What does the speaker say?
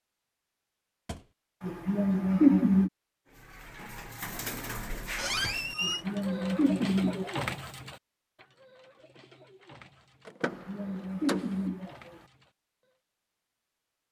(no speech)